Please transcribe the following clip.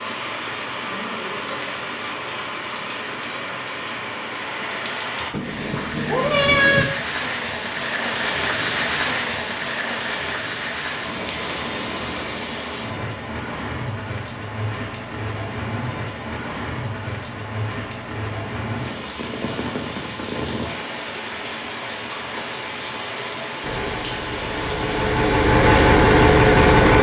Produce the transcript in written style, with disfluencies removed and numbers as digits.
(no speech)